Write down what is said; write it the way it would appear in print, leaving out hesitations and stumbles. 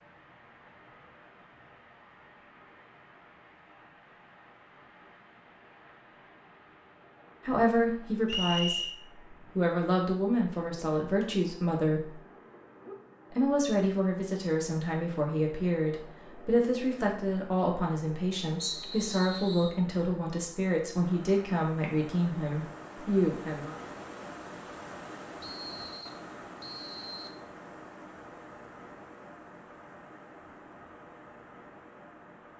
However, he replies, "Whoever loved a woman for her solid virtues, mother?" Emma was ready for her visitor some time before he appeared, but if this reflected all upon his impatience, his sorrowful look and total want of spirits when he did come might redeem him. "You, Emma."